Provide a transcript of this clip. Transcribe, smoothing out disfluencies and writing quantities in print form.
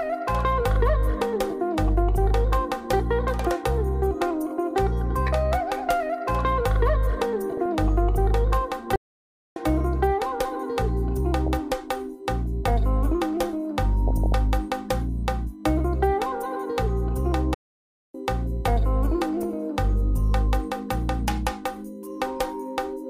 (no speech)